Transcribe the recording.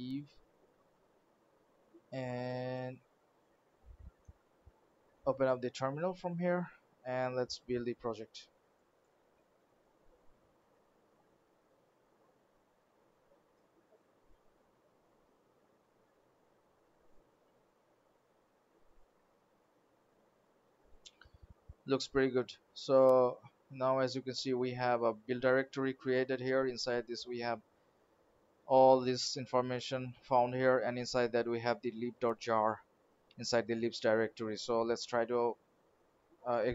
and open up the terminal from here, and let's build the project. Looks pretty good. So now, as you can see, we have a build directory created here. Inside this we have all this information found here, and inside that we have the lib.jar inside the libs directory. So let's try to